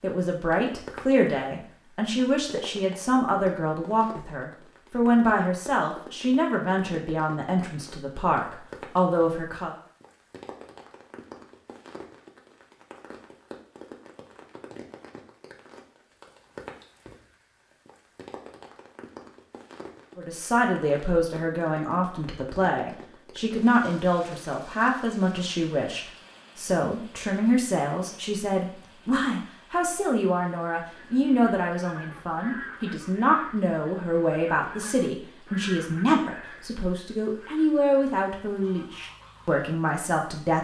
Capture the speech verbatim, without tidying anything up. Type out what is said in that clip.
It was a bright, clear day, and she wished that she had some other girl to walk with her, for when by herself she never ventured beyond the entrance to the park, although of her cousin. were decidedly opposed to her going often to the play. She could not indulge herself half as much as she wished. So, trimming her sails, she said, "Why, how silly you are, Nora. You know that I was only in fun. He does not know her way about the city, and she is never supposed to go anywhere without her leash. Working myself to death